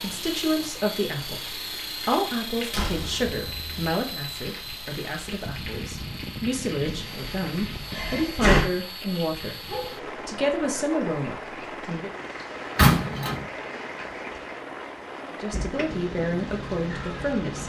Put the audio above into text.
Constituents of the apple. All apples contain sugar, malic acid, or the acid of apples, mucilage, or gum, woody fiber, and water, together with some aroma. Digestibility varying according to the firmness